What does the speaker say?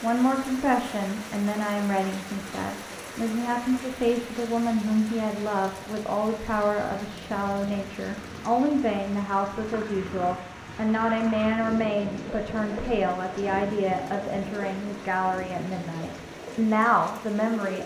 One more confession, and then I am ready, he said, looking up into the face of the woman whom he had loved with all the power of his shallow nature. All in vain, the house was as usual, and not a man or maid but turned pale at the idea of entering his gallery at midnight. Now the memory